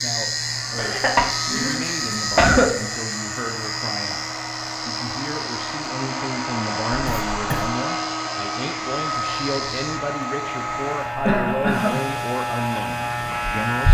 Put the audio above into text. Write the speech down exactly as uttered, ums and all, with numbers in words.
Now, wait, you remained in the barn until you heard her cry out. Did you hear or see anything from the barn while you were down there? I ain't going to shield anybody rich or poor, high or low, known or unknown. General